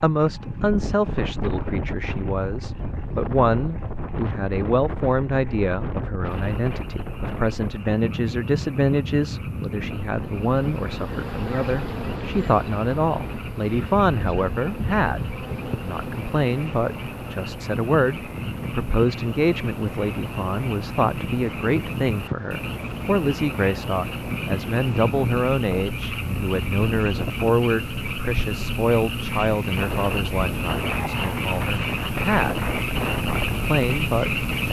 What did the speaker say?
A most unselfish little creature she was, but one who had a well-formed idea of her own identity, of present advantages or disadvantages, whether she had the one or suffered from the other, she thought not at all. Lady Fawn, however, had not complained, but just said a word. A proposed engagement with Lady Fawn was thought to be a great thing for her. Poor Lizzie Greystock, as men double her own age, who had known her as a forward, capricious, spoiled child in her father's lifetime, as they call her, had not complained, but